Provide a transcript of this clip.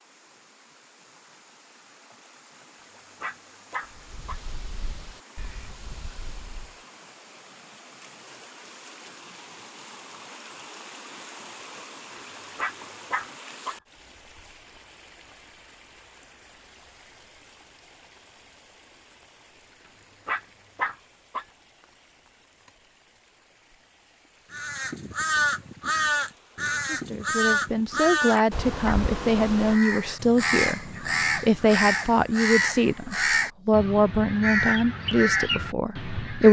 Would have been so glad to come if they had known you were still here, if they had thought you would see them, Lord Warburton went on. Used it before.